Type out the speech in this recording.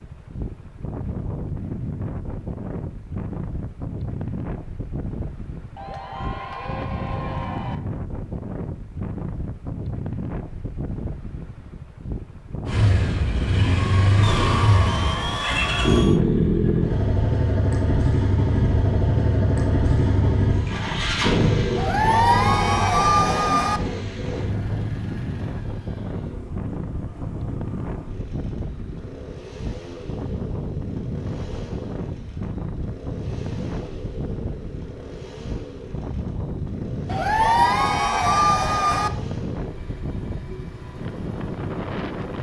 (no speech)